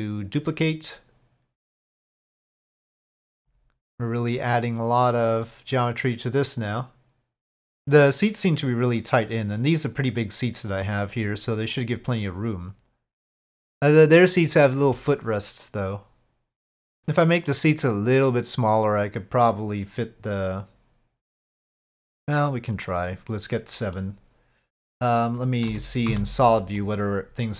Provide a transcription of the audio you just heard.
duplicate. We're really adding a lot of geometry to this now. The seats seem to be really tight in, and these are pretty big seats that I have here, so they should give plenty of room. Their seats have little footrests, though. If I make the seats a little bit smaller, I could probably fit the... Well, we can try. Let's get 7. Let me see in solid view what things